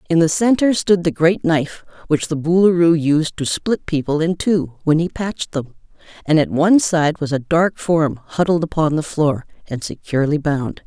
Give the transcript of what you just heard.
In the center stood the great knife, which the Boolooroo used to split people in two when he patched them, and at one side was a dark form huddled upon the floor and securely bound.